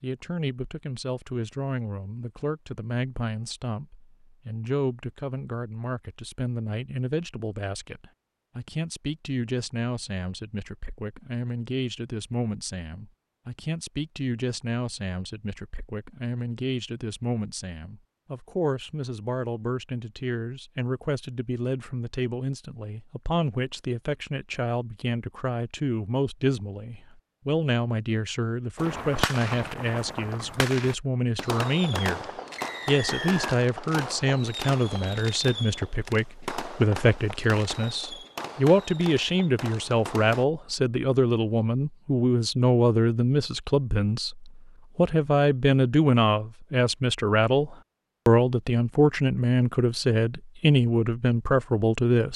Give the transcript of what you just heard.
The attorney betook himself to his drawing room, the clerk to the Magpie and Stump, and Job to Covent Garden Market to spend the night in a vegetable basket. "I can't speak to you just now, Sam," said Mr. Pickwick. "I am engaged at this moment, Sam." "I can't speak to you just now, Sam," said Mr. Pickwick. "I am engaged at this moment, Sam." Of course, Mrs. Bartle burst into tears and requested to be led from the table instantly, upon which the affectionate child began to cry too, most dismally. "Well now, my dear sir, the first question I have to ask is whether this woman is to remain here." "Yes, at least I have heard Sam's account of the matter," said Mr. Pickwick, with affected carelessness. "You ought to be ashamed of yourself, Rattle," said the other little woman, who was no other than Mrs. Clubpins. "What have I been a-doing of?" asked Mr. Rattle. The world that the unfortunate man could have said, any would have been preferable to this.